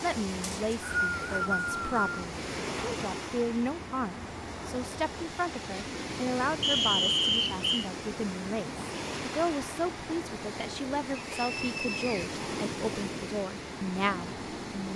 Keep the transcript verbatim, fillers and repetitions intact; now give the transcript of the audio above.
Let me lace thee for once properly. She thought fear no harm, so stepped in front of her and allowed her bodice to be fastened up with a new lace. The girl was so pleased with it that she let herself be cajoled and opened the door. Now,